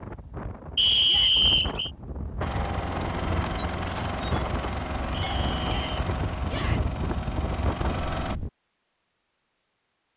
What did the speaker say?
Yes! Yes!